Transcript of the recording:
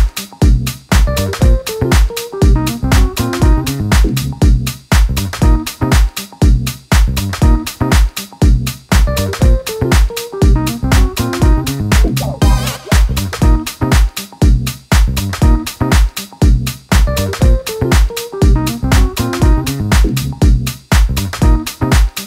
(no speech)